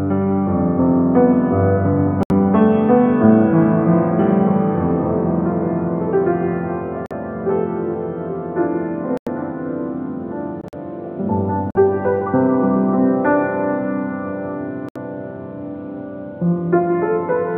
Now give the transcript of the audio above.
(no speech)